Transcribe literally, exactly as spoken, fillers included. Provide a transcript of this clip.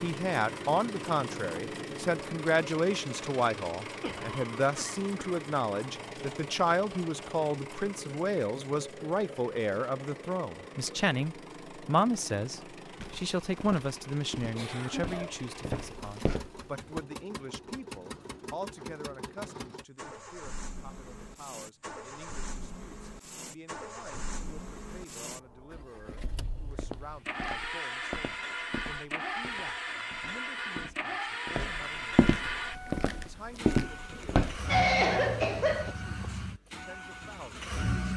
He had, on the contrary, sent congratulations to Whitehall, and had thus seemed to acknowledge that the child who was called the Prince of Wales was rightful heir of the throne. Miss Channing, Mamma says she shall take one of us to the missionary meeting, whichever you choose to fix upon. But would the English people, altogether unaccustomed to the interference of popular powers in English disputes, be inclined to look with favor on a deliverer who was surrounded by foreign soldiers, when they were free that, remember he was absent, his highness